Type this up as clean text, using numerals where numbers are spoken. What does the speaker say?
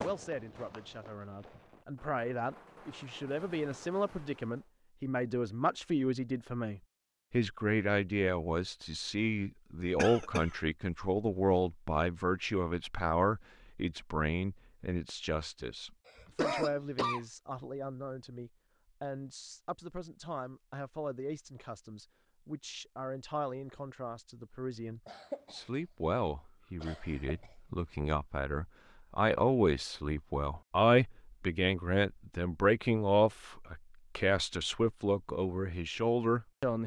Well said, interrupted Chateau Renard. And pray that, if you should ever be in a similar predicament, he may do as much for you as he did for me. His great idea was to see the old country control the world by virtue of its power, its brain, and its justice. The French way of living is utterly unknown to me, and up to the present time I have followed the Eastern customs, which are entirely in contrast to the Parisian. Sleep well, he repeated, looking up at her. I always sleep well. I, began Grant, then breaking off, cast a swift look over his shoulder.